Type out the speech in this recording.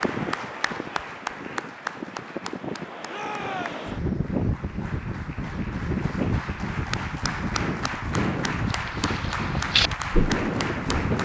(no speech)